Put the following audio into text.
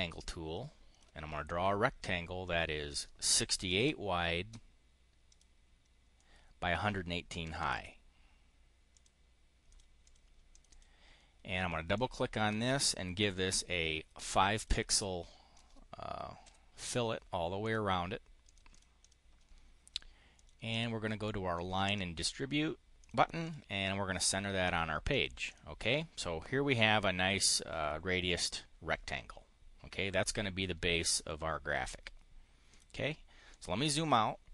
rectangle tool, and I'm going to draw a rectangle that is 68 wide by 118 high. And I'm going to double click on this and give this a 5 pixel fillet all the way around it. And we're going to go to our line and distribute button, and we're going to center that on our page. Okay, so here we have a nice radiused rectangle. Okay, that's going to be the base of our graphic. Okay, so let me zoom out.